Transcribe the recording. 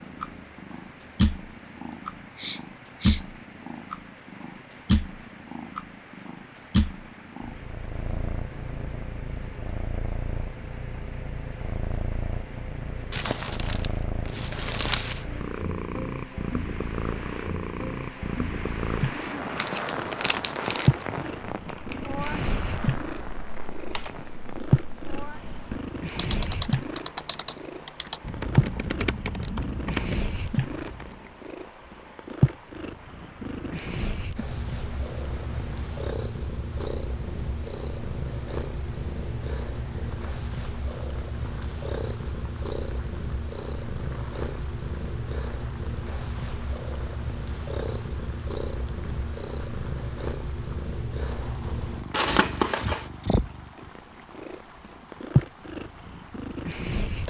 (no speech)